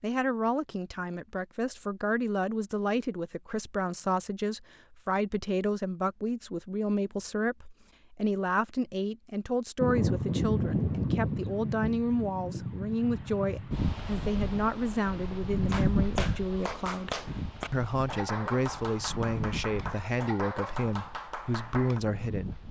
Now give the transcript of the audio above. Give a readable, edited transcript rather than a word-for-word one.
They had a rollicking time at breakfast, for Guardy Lud was delighted with the crisp brown sausages, fried potatoes, and buckwheats with real maple syrup, and he laughed and ate and told stories with the children, and kept the old dining-room walls ringing with joy as they had not resounded within the memory of Julia Cloud. Her haunches and gracefully swaying a shape, the handiwork of him whose boons are hidden.